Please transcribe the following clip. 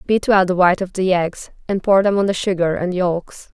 Beat well the white of the eggs and pour them on the sugar and yolks.